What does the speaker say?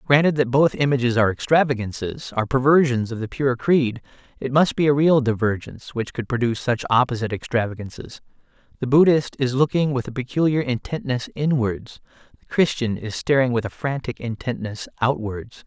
Granted that both images are extravagances, are perversions of the pure creed, it must be a real divergence which could produce such opposite extravagances. The Buddhist is looking with a peculiar intentness inwards. The Christian is staring with a frantic intentness outwards.